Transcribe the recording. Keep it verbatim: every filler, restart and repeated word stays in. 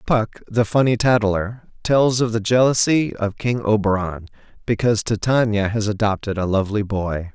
Puck, the Funny Tattler, tells of the jealousy of King Oberon because Titania has adopted a lovely boy.